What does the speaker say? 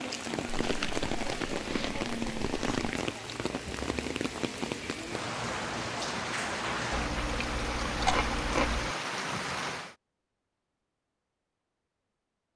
(no speech)